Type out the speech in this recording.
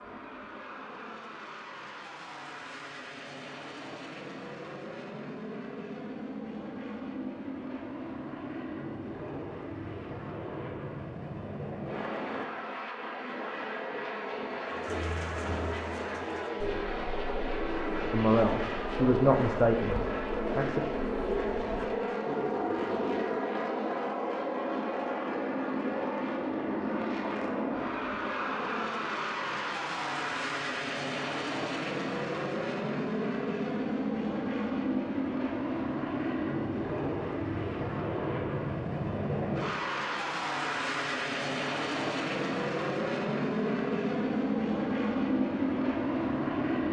Morel. He was not mistaken.